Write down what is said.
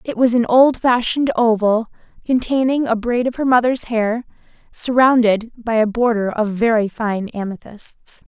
It was an old-fashioned oval containing a braid of her mother's hair, surrounded by a border of very fine amethysts.